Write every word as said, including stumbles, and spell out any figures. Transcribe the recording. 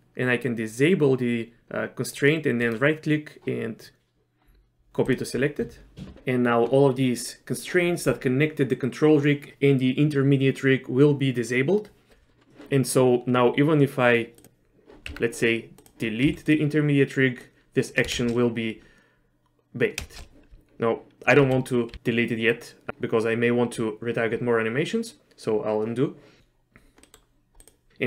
and I can disable the uh, constraint and then right click and copy to selected. And now all of these constraints that connected the control rig and the intermediate rig will be disabled. And so now even if I, let's say, delete the intermediate rig, this action will be baked. Now, I don't want to delete it yet because I may want to retarget more animations, so I'll undo.